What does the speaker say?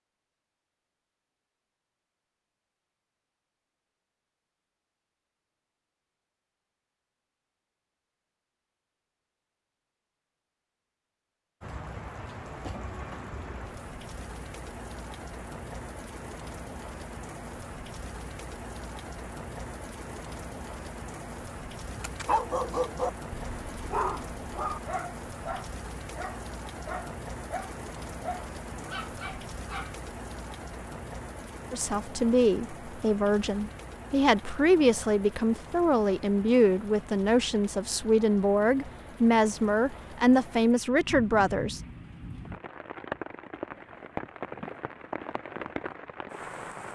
Herself to be a virgin. He had previously become thoroughly imbued with the notions of Swedenborg, Mesmer, and the famous Richard brothers.